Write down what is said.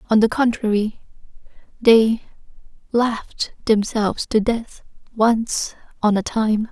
On the contrary, they laughed themselves to death once on a time.